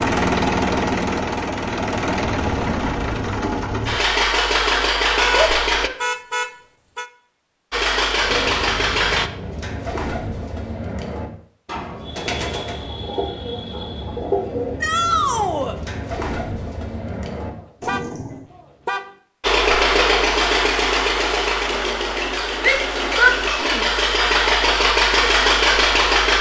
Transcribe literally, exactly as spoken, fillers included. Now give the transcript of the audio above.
(no speech)